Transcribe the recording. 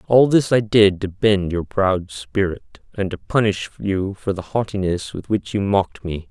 All this I did to bend your proud spirit, and to punish you for the haughtiness with which you mocked me.